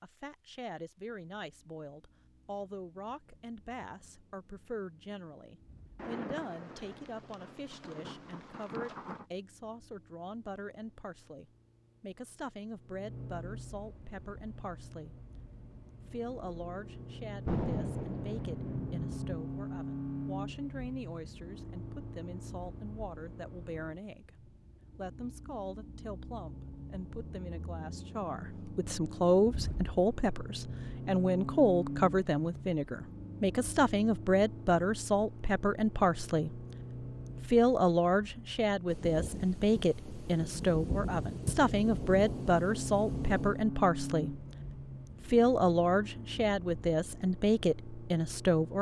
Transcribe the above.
A fat shad is very nice boiled, although rock and bass are preferred generally. When done, take it up on a fish dish and cover it with egg sauce or drawn butter and parsley. Make a stuffing of bread, butter, salt, pepper, and parsley. Fill a large shad with this and bake it in a stove or oven. Wash and drain the oysters and put them in salt and water that will bear an egg. Let them scald until plump and put them in a glass jar with some cloves and whole peppers, and when cold, cover them with vinegar. Make a stuffing of bread, butter, salt, pepper, and parsley. Fill a large shad with this and bake it in a stove or oven. Stuffing of bread, butter, salt, pepper, and parsley. Fill a large shad with this and bake it in a stove or